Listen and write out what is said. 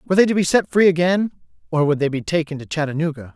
Were they to be set free again, or would they be taken to Chattanooga?